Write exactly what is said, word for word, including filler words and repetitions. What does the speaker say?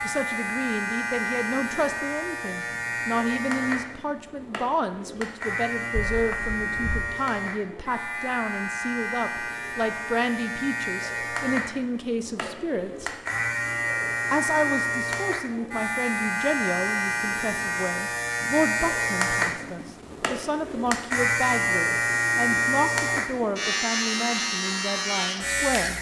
to such a degree, indeed, that he had no trust in anything, not even in these parchment bonds, which, the better preserved from the tooth of time, he had packed down and sealed up, like brandy peaches, in a tin case of spirits. As I was discoursing with my friend Eugenio in this impressive way, Lord Buckman passed us, the son of the Marquis of Bagworth, and knocked at the door of the family mansion in Red Lion Square.